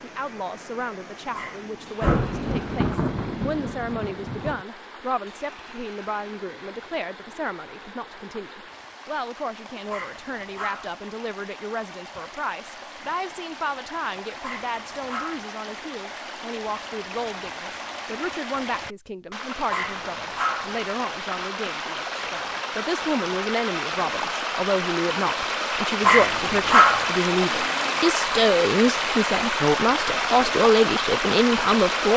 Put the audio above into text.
The outlaws surrounded the chapel in which the wedding was to take place. When the ceremony was begun, Robin stepped between the bride and groom and declared that the ceremony could not continue. Well, of course you can't order eternity wrapped up and delivered at your residence for a price, but I've seen Father Time get pretty bad stone bruises on his heels when he walked through the gold diggings. But Richard won back his kingdom and pardoned his brother, and later on John regained the English throne. But this woman was an enemy of Robin's, although he knew it not, and she rejoiced with her chance to do him evil. "These stones," he said, "will not have cost your ladyship an income of